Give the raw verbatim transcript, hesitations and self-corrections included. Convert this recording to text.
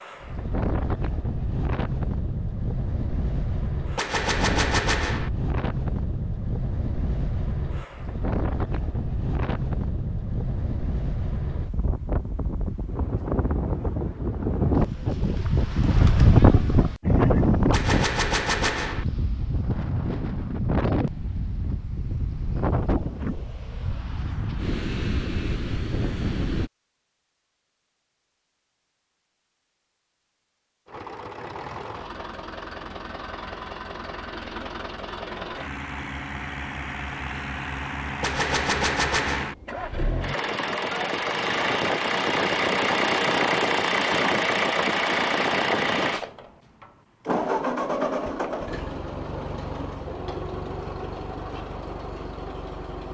(no speech)